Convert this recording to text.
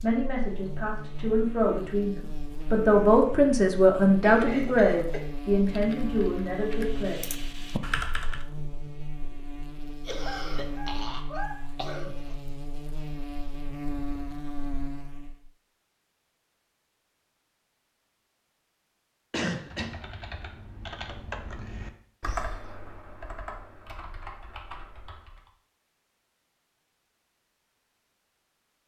Many messages passed to and fro between them. But though both princes were undoubtedly brave, the intended duel never took place.